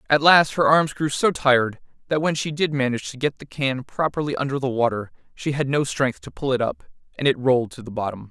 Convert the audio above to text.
At last her arms grew so tired that when she did manage to get the can properly under the water, she had no strength to pull it up, and it rolled to the bottom.